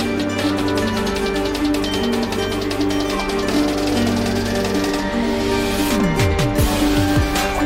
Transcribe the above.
(no speech)